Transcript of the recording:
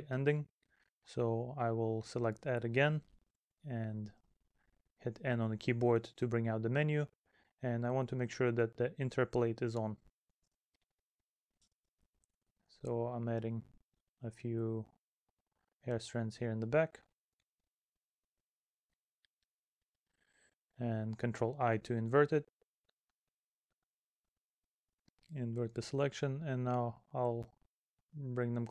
ending. So I will select add again and hit N on the keyboard to bring out the menu. And I want to make sure that the interpolate is on. So I'm adding a few hair strands here in the back. And Control I to invert it. Invert the selection, and now I'll bring them